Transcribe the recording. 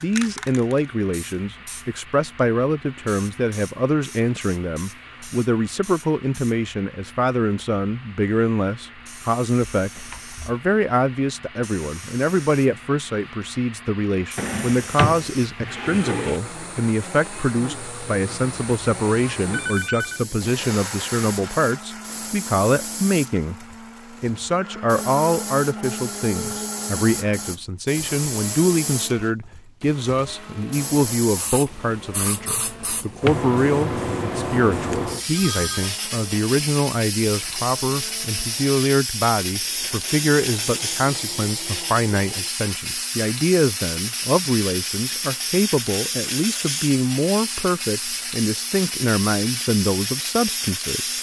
These and the like relations, expressed by relative terms that have others answering them, with a reciprocal intimation as father and son, bigger and less, cause and effect, are very obvious to everyone, and everybody at first sight perceives the relation. When the cause is extrinsical, and the effect produced by a sensible separation or juxtaposition of discernible parts, we call it making. And such are all artificial things. Every act of sensation, when duly considered, gives us an equal view of both parts of nature, the corporeal and spiritual. These, I think, are the original ideas proper and peculiar to body, for figure is but the consequence of finite extension. The ideas, then, of relations are capable at least of being more perfect and distinct in our minds than those of substances.